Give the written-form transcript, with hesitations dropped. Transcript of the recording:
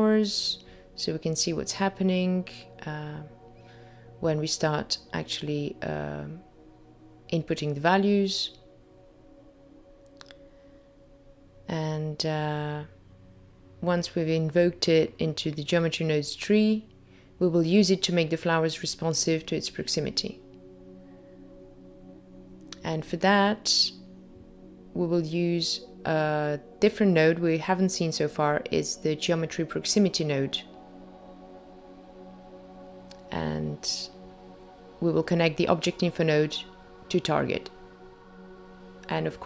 so we can see what's happening when we start actually inputting the values. And once we've invoked it into the geometry nodes tree, we will use it to make the flowers responsive to its proximity. And for that, we will use a different node we haven't seen so far. Is the geometry proximity node. And we will connect the object info node to target. And of course,